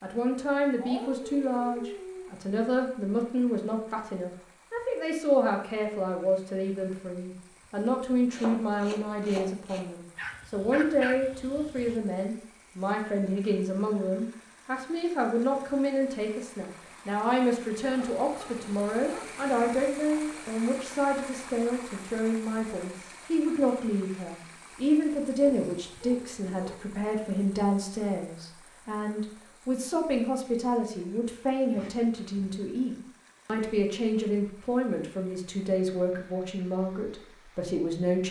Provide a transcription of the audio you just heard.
At one time the beef was too large, at another the mutton was not fat enough. I think they saw how careful I was to leave them free, and not to intrude my own ideas upon them. So one day 2 or 3 of the men, my friend Higgins among them, asked me if I would not come in and take a snack. Now I must return to Oxford tomorrow, and I don't know on which side of the scale to throw in my voice. He would not leave her, even for the dinner which Dixon had prepared for him downstairs, and, with sobbing hospitality, would fain have tempted him to eat. It might be a change of employment from his 2 days' work of watching Margaret, but it was no change.